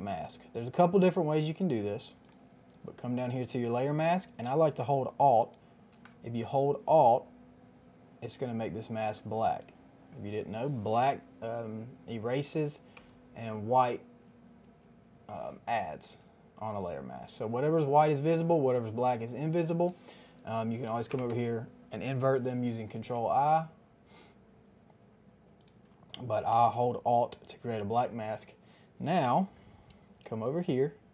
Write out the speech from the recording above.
mask. There's a couple different ways you can do this, but come down here to your layer mask, and I like to hold Alt. If you hold Alt, it's going to make this mask black. If you didn't know, black erases and white adds on a layer mask. So whatever's white is visible, whatever's black is invisible. You can always come over here and invert them using Control-I. But I'll hold Alt to create a black mask. Now, come over here